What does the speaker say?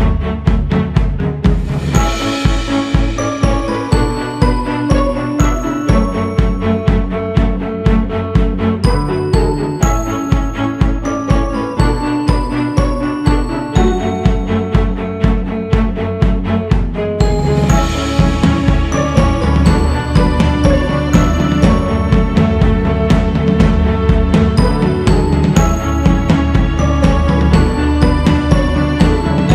(no speech)